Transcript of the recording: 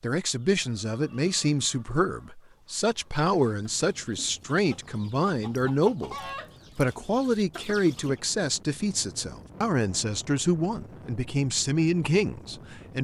Their exhibitions of it may seem superb. Such power and such restraint combined are noble. But a quality carried to excess defeats itself. Our ancestors who won and became simian kings, and